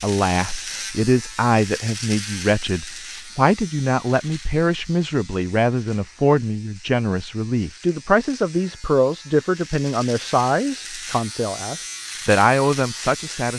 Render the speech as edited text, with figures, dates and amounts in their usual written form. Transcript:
Alas, it is I that have made you wretched. Why did you not let me perish miserably rather than afford me your generous relief?" "Do the prices of these pearls differ depending on their size?" Conseil asked. "That I owe them such a satisfaction